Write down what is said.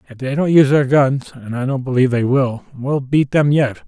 If they don't use their guns, and I don't believe they will, we'll beat them yet.